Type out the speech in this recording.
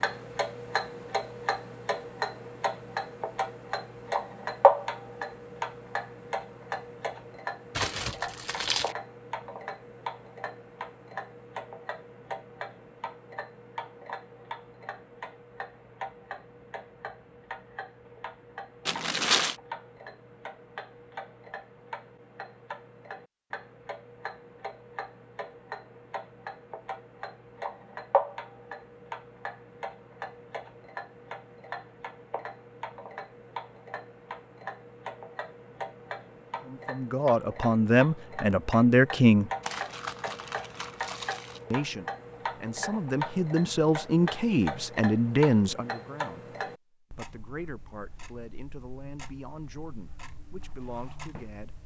From God upon them and upon their king. Nation, and some of them hid themselves in caves and in dens underground. But the greater part fled into the land beyond Jordan, which belonged to Gad